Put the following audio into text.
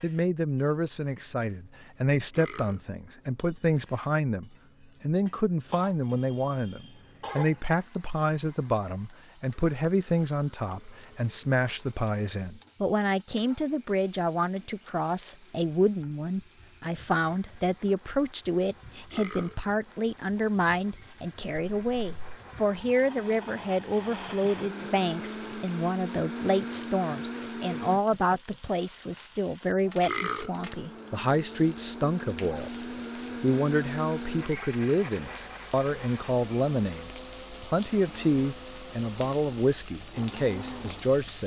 It made them nervous and excited, and they stepped on things and put things behind them, and then couldn't find them when they wanted them. And they packed the pies at the bottom and put heavy things on top and smashed the pies in. But when I came to the bridge I wanted to cross, a wooden one, I found that the approach to it had been partly undermined and carried away. For here the river had overflowed its banks in one of the late storms, and all about the place was still very wet and swampy. The high street stunk of oil. We wondered how people could live in it. Water and called lemonade, plenty of tea, and a bottle of whiskey in case, as George said,